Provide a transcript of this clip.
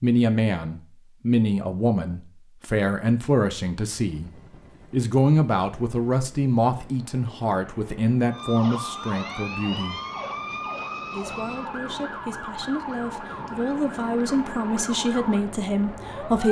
Many a man, many a woman, fair and flourishing to see, is going about with a rusty, moth-eaten heart within that formless strength or beauty. His wild worship, his passionate love of all the vows and promises she had made to him, of his